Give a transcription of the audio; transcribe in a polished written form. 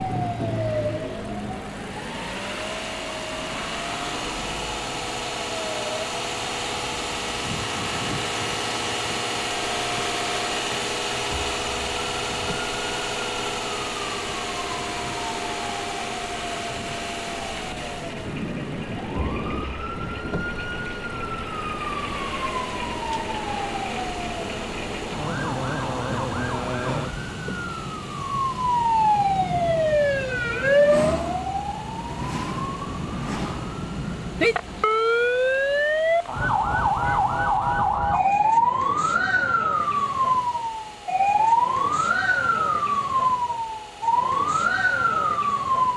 (no speech)